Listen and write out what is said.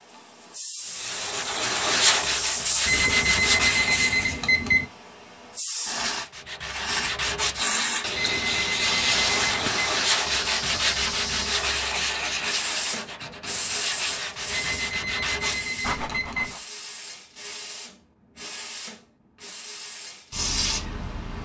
(no speech)